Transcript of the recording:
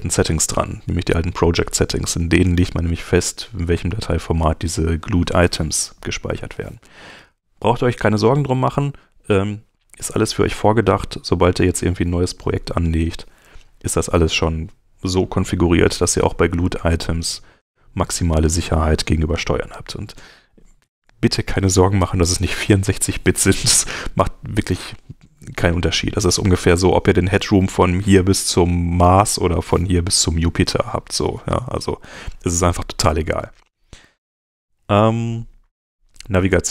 Settings dran, nämlich die alten Project-Settings. In denen legt man nämlich fest, in welchem Dateiformat diese Glued-Items gespeichert werden. Braucht ihr euch keine Sorgen drum machen, ist alles für euch vorgedacht. Sobald ihr jetzt irgendwie ein neues Projekt anlegt, ist das alles schon so konfiguriert, dass ihr auch bei Glued-Items maximale Sicherheit gegenüber Steuern habt. Und bitte keine Sorgen machen, dass es nicht 64-Bit sind. Das macht wirklich keinen Unterschied. Das ist ungefähr so, ob ihr den Headroom von hier bis zum Mars oder von hier bis zum Jupiter habt. So, ja, also es ist einfach total egal. Navigation